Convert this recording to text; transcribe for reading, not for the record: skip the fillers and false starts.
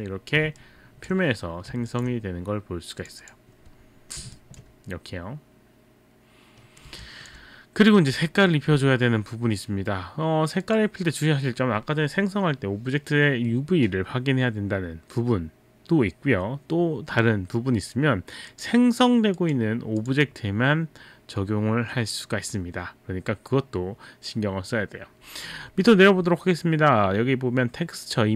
이렇게 표면에서 생성이 되는 걸 볼 수가 있어요. 이렇게요. 그리고 이제 색깔을 입혀줘야 되는 부분이 있습니다. 색깔을 입힐 때 주의하실 점은 아까 전에 생성할 때 오브젝트의 UV를 확인해야 된다는 부분도 있고요. 또 다른 부분이 있으면 생성되고 있는 오브젝트에만 적용을 할 수가 있습니다. 그러니까 그것도 신경을 써야 돼요. 밑으로 내려보도록 하겠습니다. 여기 보면 텍스처